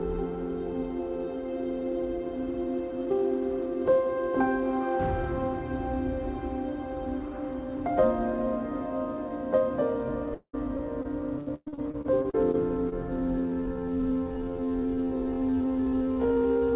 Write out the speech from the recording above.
(no speech)